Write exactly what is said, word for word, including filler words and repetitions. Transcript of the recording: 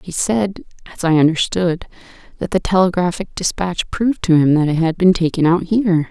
He said, as I understood, that the telegraphic dispatch proved to him that it had been taken out here.